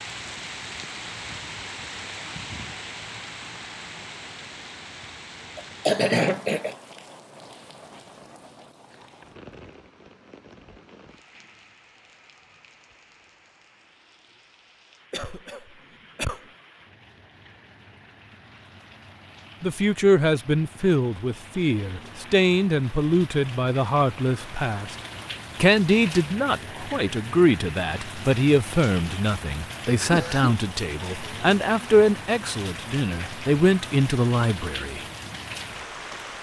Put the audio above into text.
The future has been filled with fear, stained and polluted by the heartless past. Candide did not quite agree to that, but he affirmed nothing. They sat down to table, and after an excellent dinner, they went into the library.